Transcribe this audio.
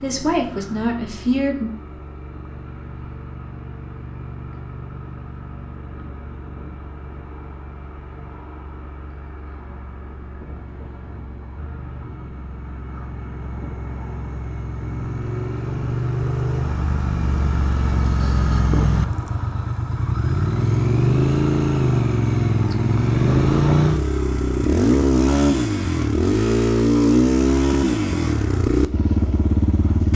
His wife was not afeard.